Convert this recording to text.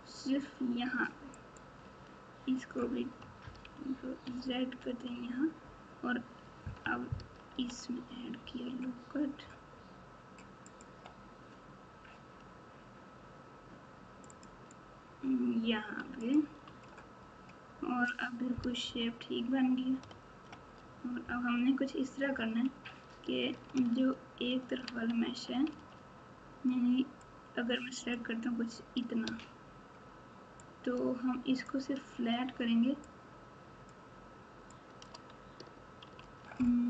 सिर्फ यहाँ इसको भी Z कर दें यहाँ, और अब इसमें ऐड किया लूप कट, यहाँ पे, और अब बिल्कुल शेप ठीक बन गया। और अब हमने कुछ इस तरह करना है कि जो एक तरफ वाला मैश है, यानी अगर मैं सेलेक्ट करता हूँ कुछ इतना, तो हम इसको सिर्फ फ्लैट करेंगे